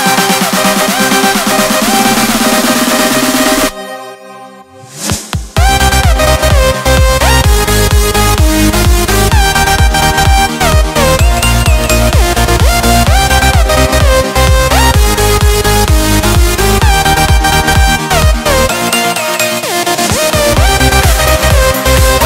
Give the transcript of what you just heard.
(no speech)